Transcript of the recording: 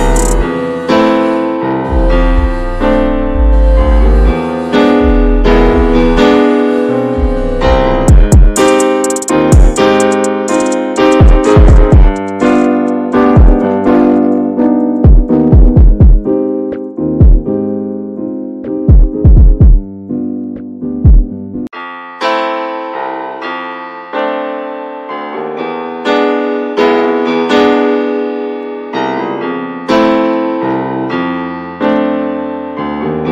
(no speech)